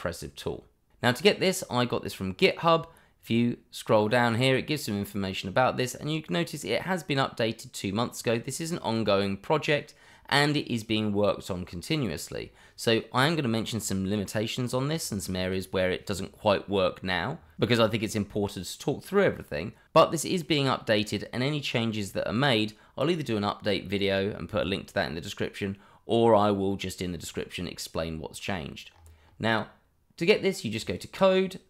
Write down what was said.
impressive tool. Now to get this, I got this from GitHub. If you scroll down here, it gives some information about this, and you can notice it has been updated 2 months ago. This is an ongoing project and it is being worked on continuously. So I am going to mention some limitations on this and some areas where it doesn't quite work now, because I think it's important to talk through everything. But this is being updated, and any changes that are made, I'll either do an update video and put a link to that in the description, or I will just in the description explain what's changed. Now, to get this, you just go to code,